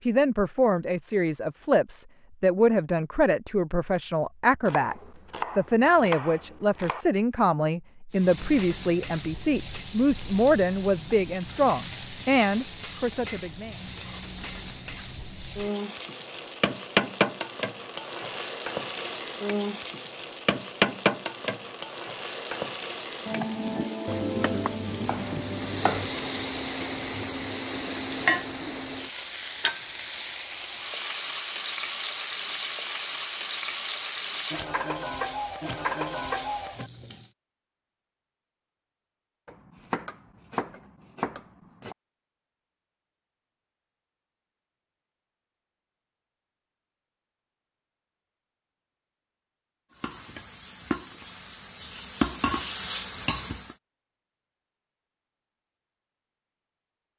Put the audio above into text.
He then performed a series of flips that would have done credit to a professional acrobat, the finale of which left her sitting calmly in the previously empty seat. Moose Morden was big and strong, and for such a big man.